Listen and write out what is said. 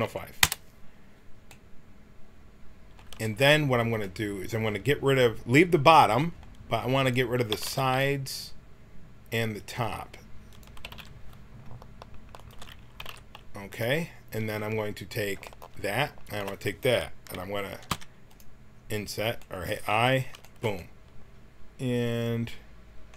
105. And then what I'm going to do is I'm going to leave the bottom, but I want to get rid of the sides and the top. Okay, and then I'm going to take that, and I'm going to take that, and I'm going to inset, or hit I, boom. And